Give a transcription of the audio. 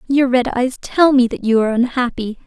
Your red eyes tell me that you are unhappy.